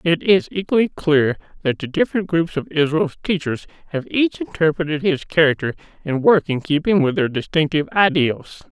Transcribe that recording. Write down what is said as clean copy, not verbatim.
It is equally clear that the different groups of Israel's teachers have each interpreted his character and work in keeping with their distinctive ideals.